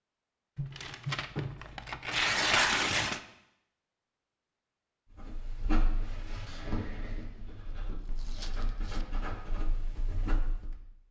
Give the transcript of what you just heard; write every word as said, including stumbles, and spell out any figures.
(no speech)